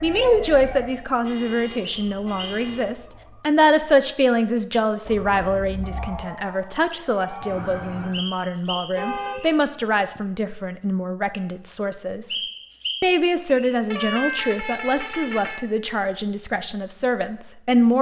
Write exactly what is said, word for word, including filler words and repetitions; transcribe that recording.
We may rejoice that these causes of irritation no longer exist, and that if such feelings as jealousy, rivalry, and discontent ever touch celestial bosoms in the modern ballroom, they must arise from different and more recondite sources. It may be asserted as a general truth that less was left to the charge and discretion of servants, and more